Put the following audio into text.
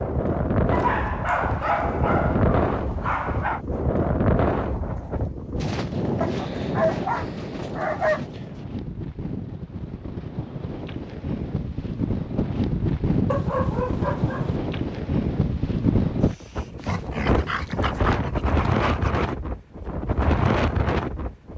(no speech)